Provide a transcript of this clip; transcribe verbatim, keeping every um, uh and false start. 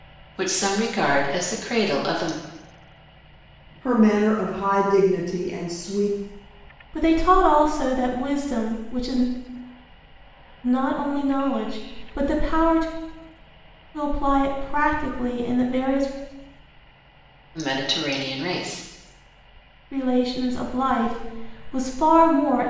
which some regard as the cradle of them. Her manner of high dignity and sweet. But they taught also that wisdom, which is not only knowledge, but the power to apply it practically in the various Mediterranean race relations of life, was far more